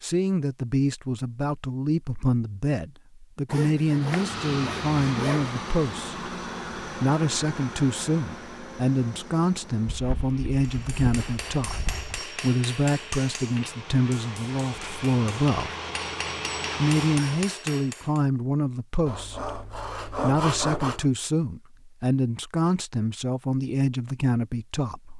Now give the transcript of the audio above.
Seeing that the beast was about to leap upon the bed, the Canadian hastily climbed one of the posts, not a second too soon, and ensconced himself on the edge of the canopy top, with his back pressed against the timbers of the loft floor above. The Canadian hastily climbed one of the posts, not a second too soon, and ensconced himself on the edge of the canopy top,